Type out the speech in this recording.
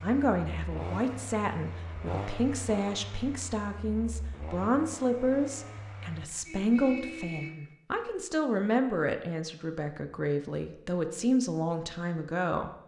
I'm going to have a white satin with a pink sash, pink stockings, bronze slippers, and a spangled fan. I can still remember it, answered Rebecca gravely, though it seems a long time ago.